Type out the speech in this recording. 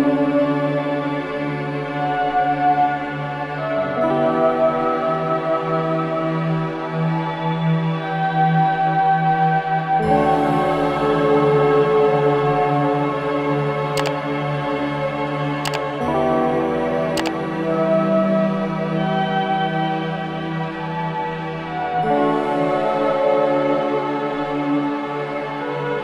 (no speech)